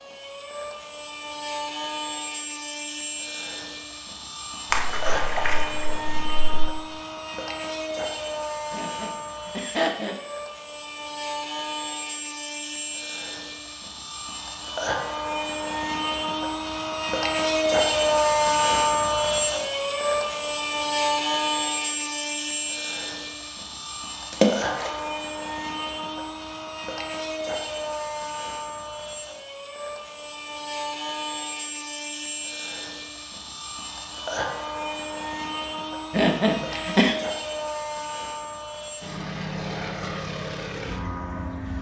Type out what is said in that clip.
(no speech)